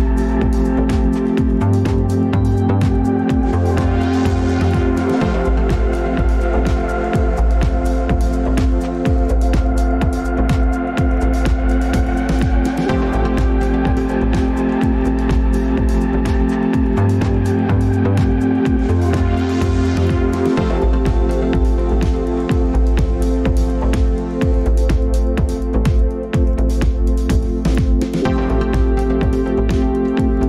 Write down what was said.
(no speech)